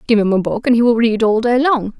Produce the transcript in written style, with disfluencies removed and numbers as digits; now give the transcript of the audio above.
Give him a book and he will read all day long.